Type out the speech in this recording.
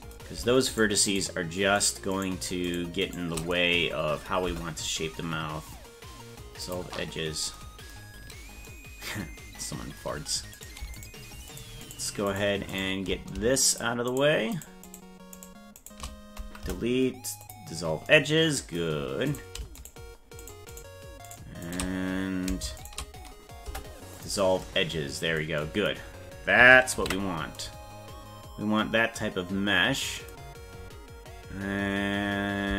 because those vertices are just going to get in the way of how we want to shape the mouth. Solve edges. Someone farts. Let's go ahead and get this out of the way. Delete. Dissolve edges. Good. And dissolve edges. There we go. Good. That's what we want. We want that type of mesh. And